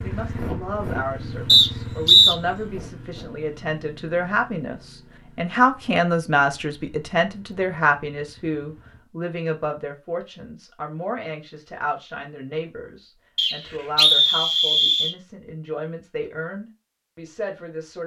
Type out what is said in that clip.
We must love our servants, or we shall never be sufficiently attentive to their happiness. And how can those masters be attentive to their happiness who, living above their fortunes, are more anxious to outshine their neighbors and to allow their household the innocent enjoyments they earn? Be said for this sort